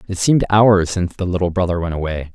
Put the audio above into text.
It seemed hours since the little brother went away.